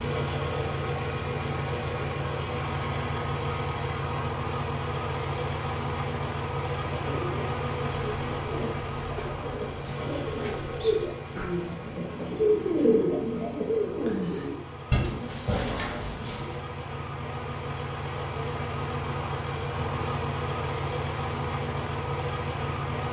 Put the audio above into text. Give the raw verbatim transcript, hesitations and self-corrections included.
(no speech)